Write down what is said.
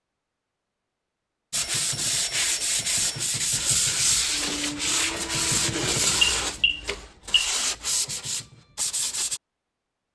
(no speech)